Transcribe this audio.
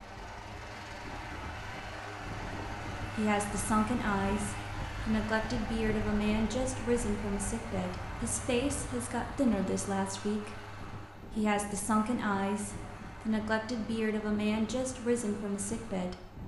He has the sunken eyes, the neglected beard of a man just risen from a sickbed. His face has got thinner this last week. He has the sunken eyes, the neglected beard of a man just risen from a sickbed.